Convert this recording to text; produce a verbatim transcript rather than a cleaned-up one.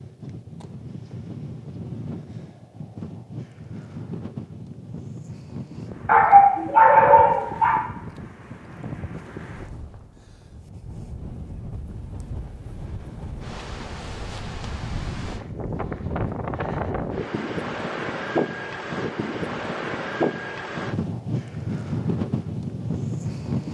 (no speech)